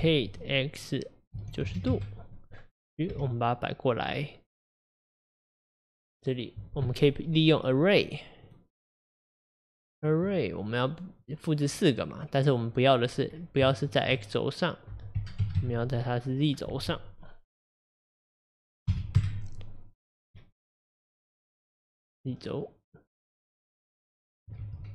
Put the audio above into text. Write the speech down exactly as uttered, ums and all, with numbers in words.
height x 九十度，与我们把它摆过来。这里我们可以利用 array，array array 我们要复制四个嘛，但是我们不要的是不要是在 x 轴上，我们要在它是 z 轴上。z 轴。